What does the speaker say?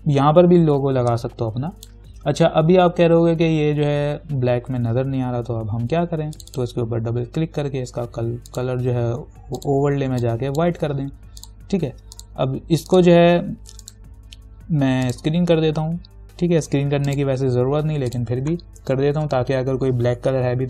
यहाँ पर भी लोगो लगा सकते हो अपना। अच्छा, अभी आप कह रहे होगे कि ये जो है ब्लैक में नज़र नहीं आ रहा, तो अब हम क्या करें, तो इसके ऊपर डबल क्लिक करके इसका कलर जो है ओवरले में जाके वाइट कर दें। ठीक है, अब इसको जो है मैं स्क्रीन कर देता हूँ। ठीक है, स्क्रीन करने की वैसे ज़रूरत नहीं, लेकिन फिर भी कर देता हूँ ताकि अगर कोई ब्लैक कलर है भी